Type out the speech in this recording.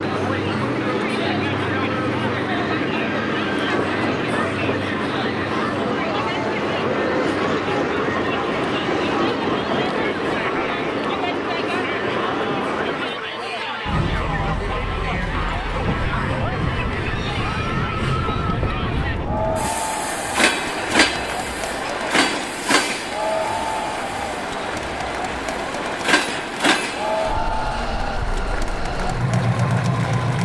(no speech)